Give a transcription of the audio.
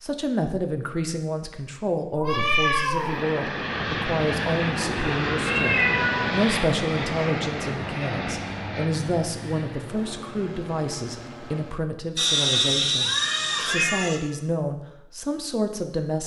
Such a method of increasing one's control over the forces of the world requires only superior strength, no special intelligence in mechanics, and is thus one of the first crude devices in a primitive civilization. Societies known some sorts of domestic